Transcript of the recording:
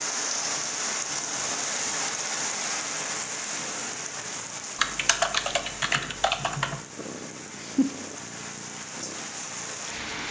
(no speech)